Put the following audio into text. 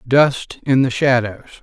Dust in the Shadows.